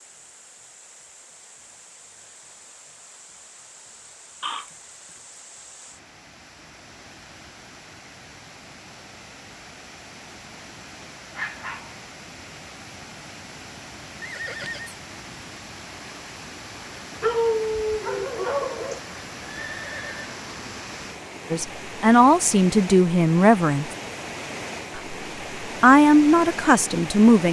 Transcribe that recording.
And all seemed to do him reverence. I am not accustomed to moving